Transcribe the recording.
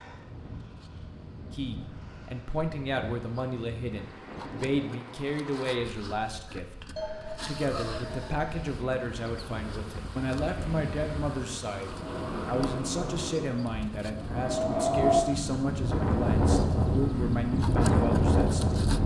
key, and pointing out where the money lay hidden, bade me carry it away as her last gift, together with the package of letters I would find with it. When I left my dead mother's side, I was in such a state of mind that I perhaps would scarcely so much as have glanced through where my newfound father sat something.